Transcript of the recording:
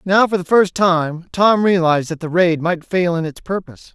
Now for the first time, Tom realized that the raid might fail in its purpose.